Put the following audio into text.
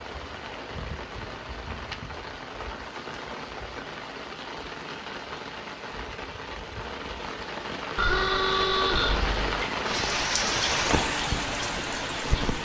(no speech)